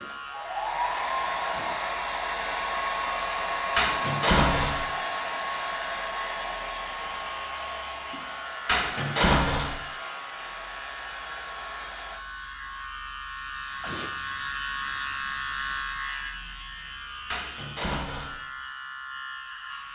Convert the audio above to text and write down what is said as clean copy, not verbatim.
(no speech)